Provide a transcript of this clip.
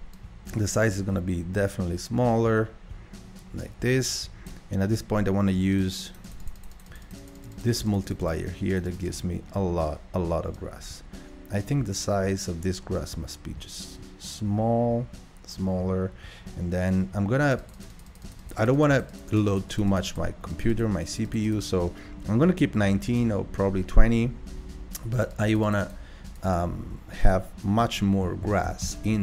The size is going to be definitely smaller, like this. And at this point I want to use this multiplier here that gives me a lot of grass. I think the size of this grass must be just smaller, and then I don't want to load too much my computer, my CPU, so I'm gonna keep 19 or probably 20, but I want to have much more grass in